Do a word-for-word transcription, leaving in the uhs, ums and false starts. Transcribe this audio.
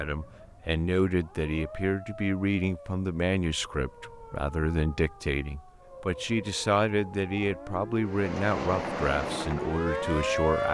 at him and noted that he appeared to be reading from the manuscript rather than dictating. But she decided that he had probably written out rough drafts in order to assure